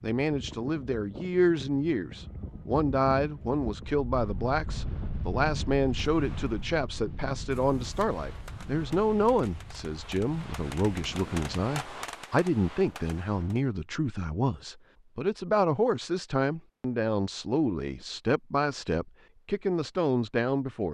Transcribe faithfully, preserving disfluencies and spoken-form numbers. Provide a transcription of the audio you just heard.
They managed to live there years and years. One died, one was killed by the blacks. The last man showed it to the chaps that passed it on to Starlight. "There's no knowing," says Jim, with a roguish look in his eye. I didn't think then how near the truth I was. But it's about a horse this time. Down slowly, step by step, kicking the stones down before